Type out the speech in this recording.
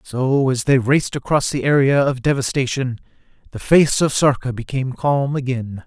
So, as they raced across the area of devastation, the face of Sarka became calm again.